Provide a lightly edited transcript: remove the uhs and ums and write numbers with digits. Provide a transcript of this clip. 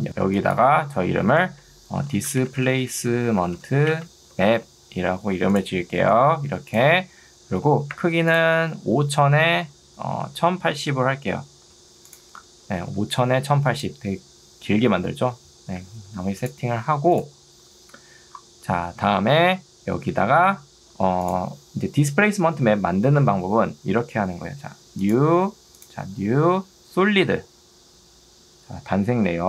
여기다가 저 이름을 디스플레이스먼트 맵 이라고 이름을 지을게요. 이렇게. 그리고 크기는 5000에 1080으로 할게요. 네, 5000에 1080 되게 길게 만들죠. 네, 나머지 세팅을 하고, 자 다음에 여기다가 이제 디스플레이스먼트 맵 만드는 방법은 이렇게 하는 거예요. 자, new solid. 자, 단색 레이어.